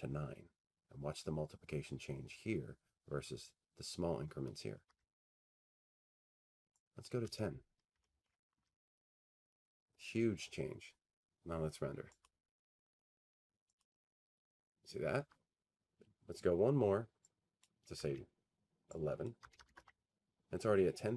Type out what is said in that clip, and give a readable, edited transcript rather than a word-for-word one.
to 9. And watch the multiplication change here versus the small increments here. Let's go to 10. Huge change. Now let's render. See that? Let's go one more to say 11. It's already at 10.